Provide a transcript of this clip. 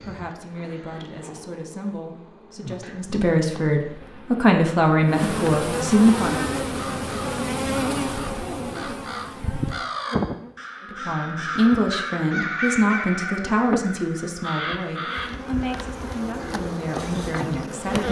Perhaps he merely brought it as a sort of symbol, suggested Mr. Beresford, a kind of flowery metaphor for the signifying. English friend who has not been to the tower since he was a small boy, and makes us the conductor when they are on the very next Saturday.